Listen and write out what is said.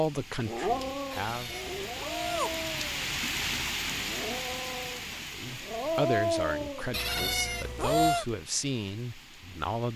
all the country have. Others are incredulous, but those who have seen knowledge